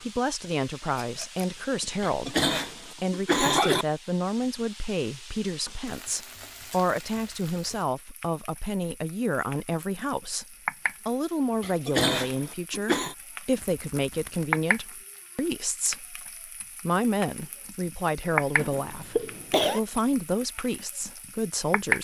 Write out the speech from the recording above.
He blessed the enterprise and cursed Harold, and requested that the Normans would pay Peter's pence, or a tax to himself of a penny a year on every house, a little more regularly in future, if they could make it convenient. Priests. "My men," replied Harold with a laugh, "will find those priests good soldiers."